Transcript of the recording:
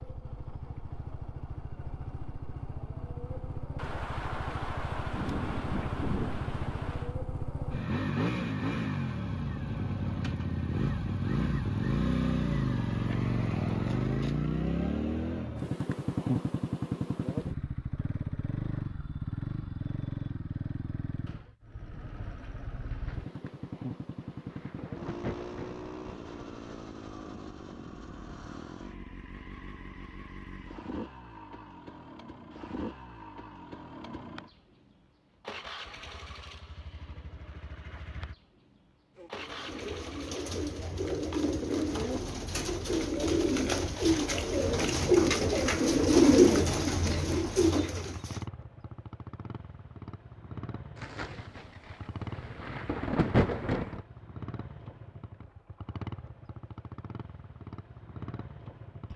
(no speech)